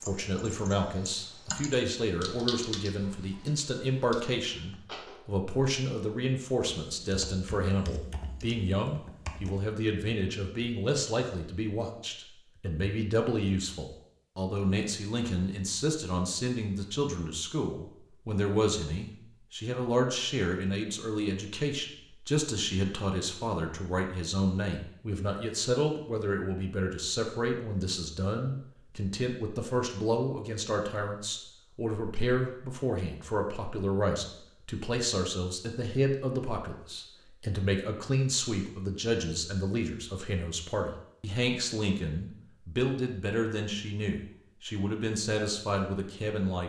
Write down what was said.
Fortunately for Malchus, a few days later orders were given for the instant embarkation of a portion of the reinforcements destined for Hannibal. Being young, he will have the advantage of being less likely to be watched, and may be doubly useful. Although Nancy Lincoln insisted on sending the children to school, when there was any, she had a large share in Abe's early education, just as she had taught his father to write his own name. We have not yet settled whether it will be better to separate when this is done, content with the first blow against our tyrants, or to prepare beforehand for a popular rising, to place ourselves at the head of the populace, and to make a clean sweep of the judges and the leaders of Hanno's party. Hanks Lincoln builded better than she knew. She would have been satisfied with a cabin like